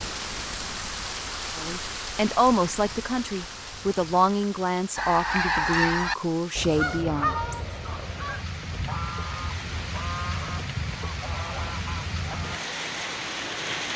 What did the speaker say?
And almost like the country, with a longing glance off into the green, cool shade beyond.